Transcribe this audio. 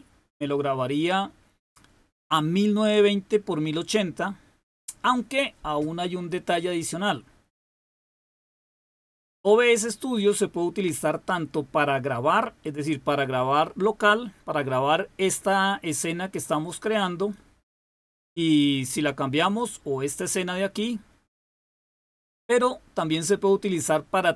me lo grabaría a 1920 por 1080, aunque aún hay un detalle adicional. OBS Studio se puede utilizar tanto para grabar, es decir, para grabar local, para grabar esta escena que estamos creando, y si la cambiamos, o esta escena de aquí, pero también se puede utilizar para